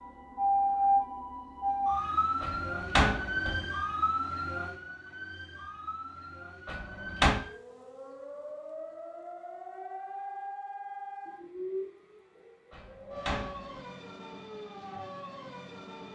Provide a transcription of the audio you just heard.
(no speech)